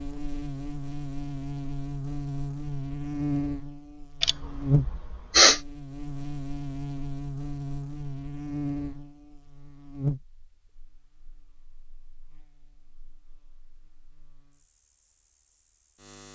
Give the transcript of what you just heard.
(no speech)